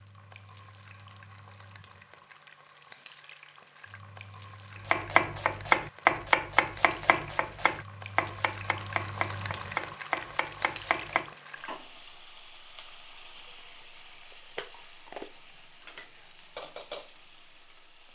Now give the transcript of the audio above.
(no speech)